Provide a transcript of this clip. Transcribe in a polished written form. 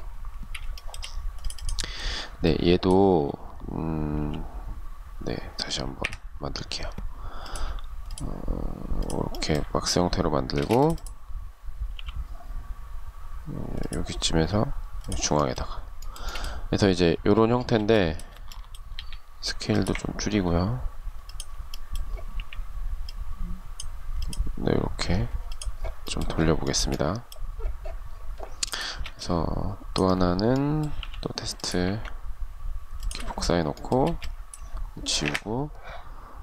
네, 얘도 네, 다시 한번 만들게요. 이렇게 박스 형태로 만들고 여기쯤에서 중앙에다가 그래서 이제 요런 형태인데 스케일도 좀 줄이고요. 네, 이렇게 좀 돌려보겠습니다. 그래서 또 하나는 또 테스트 이렇게 복사해 놓고 지우고